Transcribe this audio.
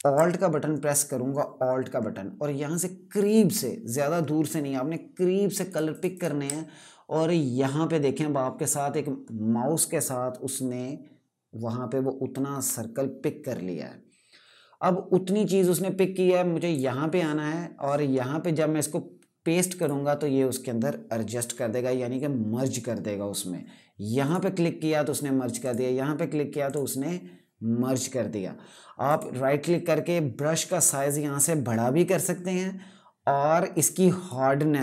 Alt का button press करूंगा, alt का बटन, और यहाँ से करीब से, ज़्यादा दूर से नहीं, आपने करीब से कलर पिक करने हैं। और यहाँ पे देखें अब आपके साथ एक माउस के साथ उसने वहाँ पे वो उतना सर्कल पिक कर लिया है। अब उतनी चीज़ उसने पिक की है, मुझे यहाँ पे आना है और यहाँ पे जब मैं इसको पेस्ट करूँगा तो ये उसके अंदर एडजस्ट कर देगा, यानी कि मर्ज कर देगा उसमें। यहाँ पे क्लिक किया तो उसने मर्ज कर दिया, यहाँ पे क्लिक किया तो उसने मर्ज कर दिया। आप राइट क्लिक करके ब्रश का साइज़ यहाँ से बड़ा भी कर सकते हैं और इसकी हार्डनेस